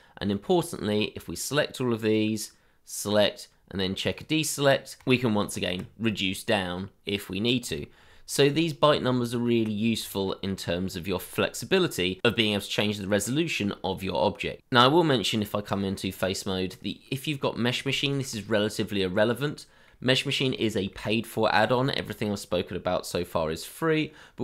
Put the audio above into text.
And importantly, if we select all of these, select, and then check a deselect, we can once again reduce down if we need to. So these byte numbers are really useful in terms of your flexibility of being able to change the resolution of your object. Now I will mention, if I come into face mode, if you've got Mesh Machine, this is relatively irrelevant. Mesh Machine is a paid for add-on. Everything I've spoken about so far is free, but